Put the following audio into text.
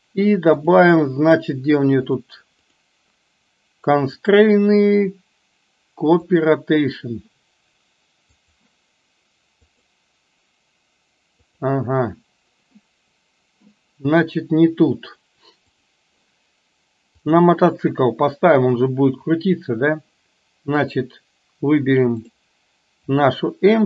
И добавим, значит, где у нее тут constraint copy rotation. Ага. Значит, не тут. На мотоцикл поставим, он же будет крутиться, да? Значит, выберем нашу M.